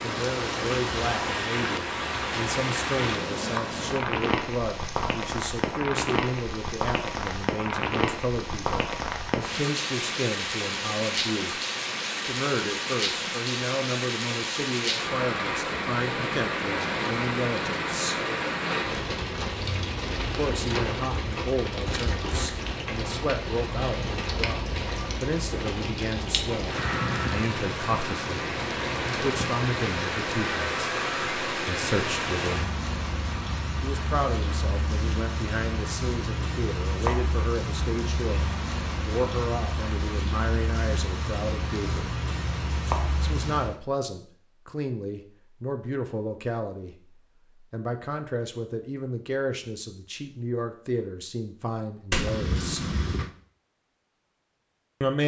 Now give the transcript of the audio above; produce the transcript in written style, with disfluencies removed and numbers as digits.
The hair is very black and wavy, and some strain of the South's chivalric blood, which is so curiously mingled with the apathy in the veins of most colored people, has tinged its skin to an olive hue. Demurred at first, for he now numbered among his city acquirements the fine contempt for his German relatives. Of course he went hot and cold by turns, and the sweat broke out on his brow, but instantly he began to swell, and entered cautiously, switched on the beam of the tube light, and searched within. He was proud of himself when he went behind the scenes of the theater, or waited for her at the stage door, bore her off under the admiring eyes of a crowd of gapers. This was not a pleasant, cleanly, nor beautiful locality, and by contrast with it even the garishness of the cheap New York theater seemed fine and glorious.